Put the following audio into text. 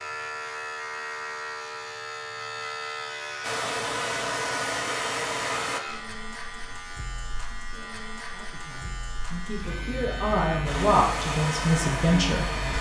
Keep a clear eye on the watch against misadventure.